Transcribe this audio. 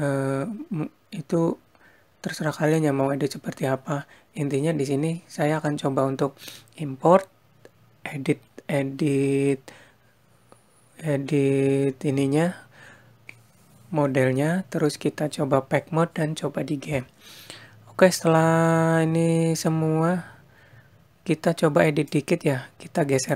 itu terserah kalian ya mau edit seperti apa. Intinya di sini saya akan coba untuk import, edit ininya, modelnya, terus kita coba pack mode dan coba di game. Oke, setelah ini semua kita coba edit dikit ya, kita geser